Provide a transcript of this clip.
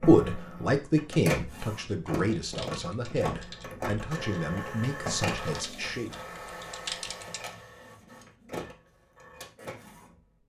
would, like the king, touch the greatest stars on the head, and touching them make such heads shake.